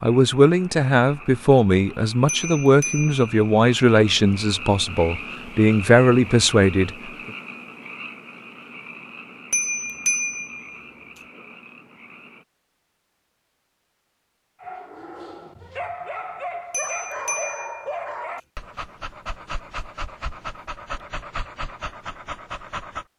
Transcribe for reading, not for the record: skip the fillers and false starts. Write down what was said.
I was willing to have before me as much of the workings of your wise relations as possible, being verily persuaded